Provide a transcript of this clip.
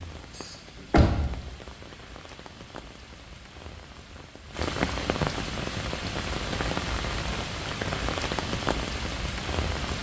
(no speech)